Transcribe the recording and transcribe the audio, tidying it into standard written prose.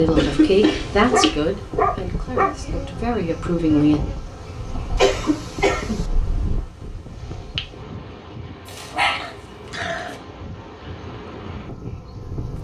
Okay, that's good. And Clarence looked very approvingly at